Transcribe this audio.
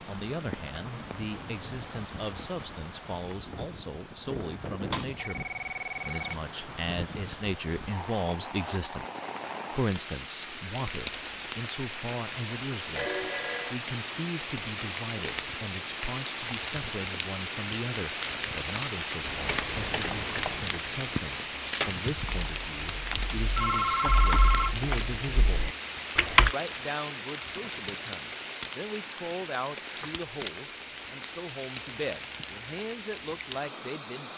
On the other hand, the existence of substance follows also solely from its nature, inasmuch as its nature involves existence. For instance, water, in so far as it is water, we conceive to be divided, and its parts to be separated one from the other, but not in so far as it is extended substance. From this point of view, it is neither separated nor divisible. Write down good sociable terms. Then we crawled out through the hole, and so home to bed, with hands that looked like they'd been